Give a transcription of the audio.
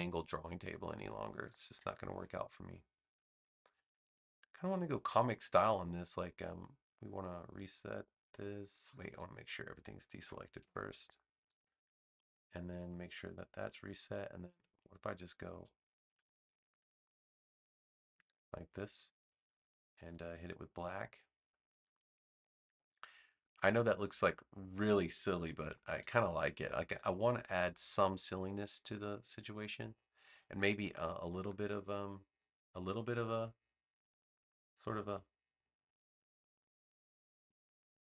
angled drawing table any longer. It's just not going to work out for me. Kind of want to go comic style on this. Like we want to reset this. Wait, I want to make sure everything's deselected first. And then make sure that that's reset. And then what if I just go like this and hit it with black? I know that looks like really silly, but I kind of like it. Like I want to add some silliness to the situation, and maybe a little bit of a sort of a